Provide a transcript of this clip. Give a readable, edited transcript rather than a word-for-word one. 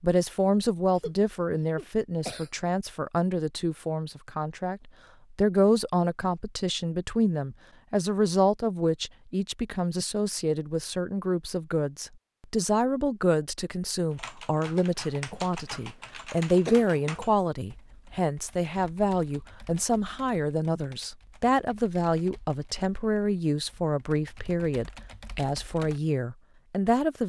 But as forms of wealth differ in their fitness for transfer under the two forms of contract, there goes on a competition between them, as a result of which each becomes associated with certain groups of goods. Desirable goods to consume are limited in quantity, and they vary in quality. Hence, they have value, and some higher than others. That of the value of a temporary use for a brief period, as for a year, and that of the